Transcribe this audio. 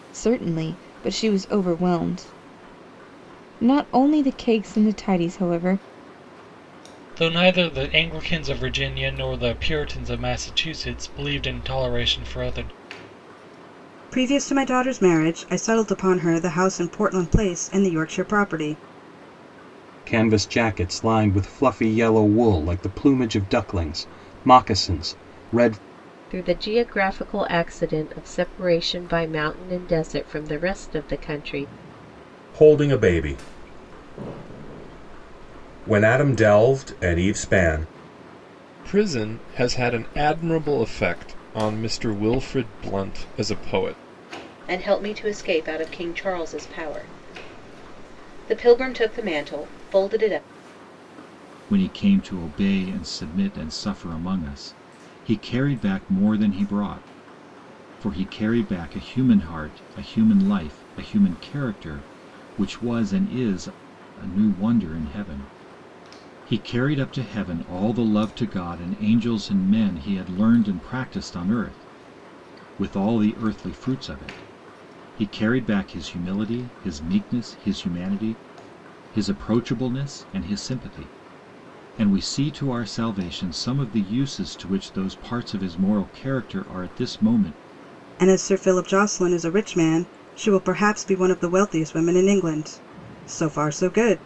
certainly, but she was overwhelmed. Not only the Cakes and the Tidies, however. Though neither the Anglicans of Virginia nor the Puritans of Massachusetts believed in toleration for others. Previous to my daughter's marriage, I settled upon her the house in Portland Place and the Yorkshire property. Canvas jackets lined with fluffy yellow wool like the plumage of ducklings, moccasins, red. Through the geographical accident of separation by mountain and desert from the rest of the country. Holding a baby. When Adam delved and Eve span. Prison has had an admirable effect on Mr. Wilfrid Blunt as a poet. And helped me to escape out of King Charles's power. The pilgrim took the mantle, folded it up. When he came to obey and submit and suffer among us, he carried back more than he brought. For he carried back a human heart, a human life, a human character, which was and is a new wonder in heaven. He carried up to heaven all the love to God and angels and men he had learned and practiced on earth, with all the earthly fruits of it. He carried back his humility, his meekness, his humanity, his approachableness, and his sympathy. And we see to our salvation some of the uses to which those parts of his moral character are at this moment. And as Sir Philip Jocelyn is a rich man, she will perhaps be one of the wealthiest women in England. So far so good.